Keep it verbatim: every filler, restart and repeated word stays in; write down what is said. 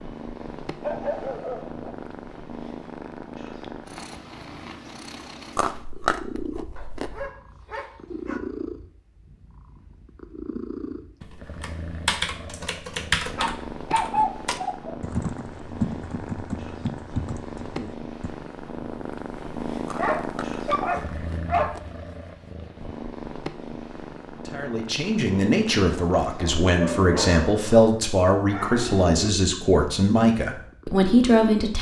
Changing the nature of the rock is when, for example, feldspar recrystallizes as quartz and mica. When he drove into